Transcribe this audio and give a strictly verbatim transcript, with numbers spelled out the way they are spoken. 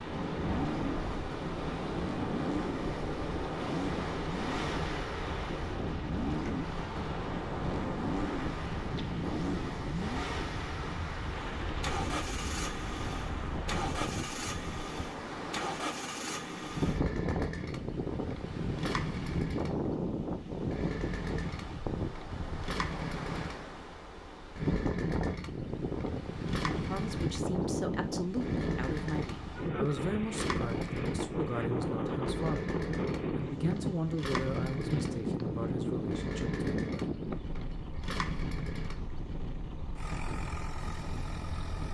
Which seemed so absolutely out of my league. I was very much surprised that Mister Bugatti was not Hank's father, and began to wonder whether I was mistaken about his relationship to me.